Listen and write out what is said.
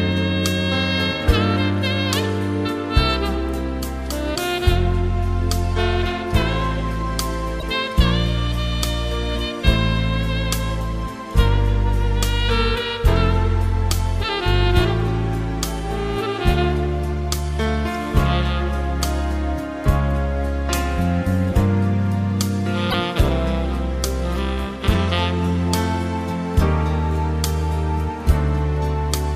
(no speech)